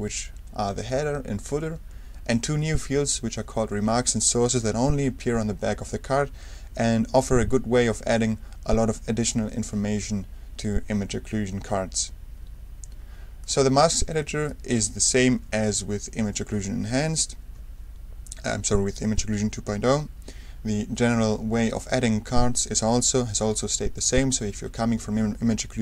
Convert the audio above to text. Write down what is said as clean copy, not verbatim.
which are the header and footer, and 2 new fields which are called remarks and sources that only appear on the back of the card and offer a good way of adding a lot of additional information to image occlusion cards. So the masks editor is the same as with Image Occlusion Enhanced. With Image Occlusion 2.0. The general way of adding cards has also stayed the same. So if you're coming from Image Occlusion